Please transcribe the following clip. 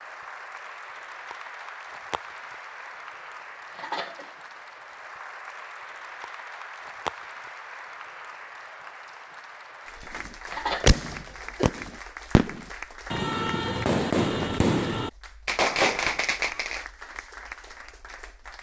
(no speech)